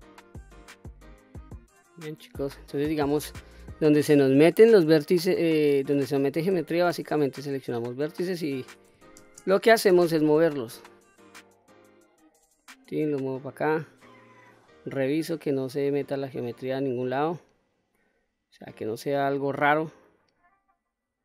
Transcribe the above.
Bien, chicos, entonces digamos donde se nos meten los vértices, donde se mete geometría, básicamente seleccionamos vértices y lo que hacemos es moverlos. Sí, lo muevo para acá, reviso que no se meta la geometría a ningún lado, o sea que no sea algo raro.